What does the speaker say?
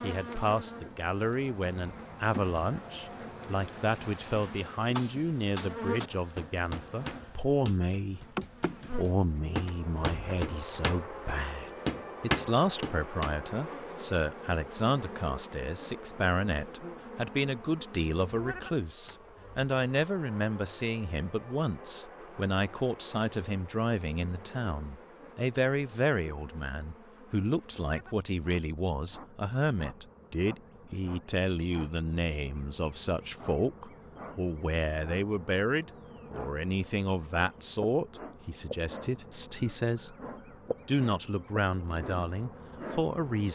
He had passed the gallery when an avalanche, like that which fell behind you near the bridge of the Ganther. Poor me, my head is so bad. Its last proprietor, Sir Alexander Carstairs, 6th Baronet, had been a good deal of a recluse, and I never remember seeing him but once, when I caught sight of him driving in the town. A very, very old man, who looked like what he really was, a hermit. Did he tell you the names of such folk, or where they were buried, or anything of that sort? He suggested. He says, "Do not look round, my darling, for a reason